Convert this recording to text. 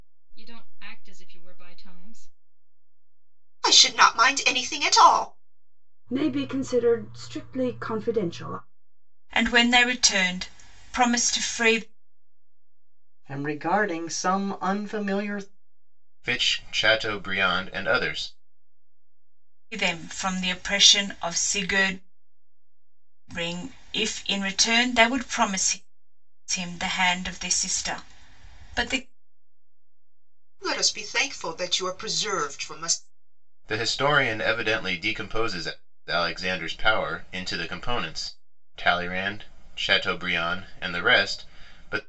You don't act as if you were by times." "I should not mind anything at all." "May be considered strictly confidential." And when they returned, promised to free. "Am regarding some unfamiliar Fitch, Chateaubriand, and others. Them from the oppression of Sigurd Ring, if in return they would promise him the hand of their sister. But the Let us be thankful that you are preserved from us." The historian evidently decomposes Alexander's power into the components, Talleyrand, Chateaubriand, and the rest, but